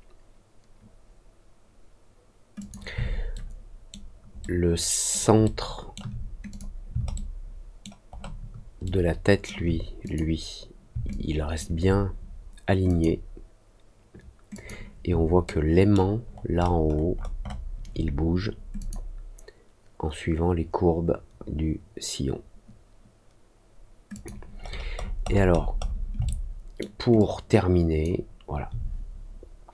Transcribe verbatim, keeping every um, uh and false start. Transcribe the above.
Le centre de la tête, lui, lui, il reste bien aligné. Et on voit que l'aimant, là en haut, il bouge en suivant les courbes du sillon. Et alors, pour terminer, voilà,